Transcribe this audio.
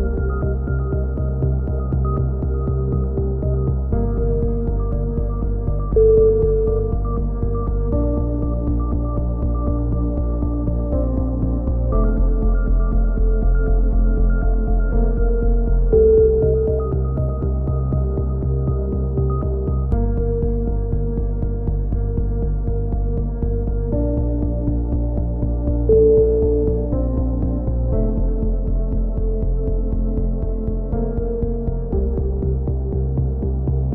(no speech)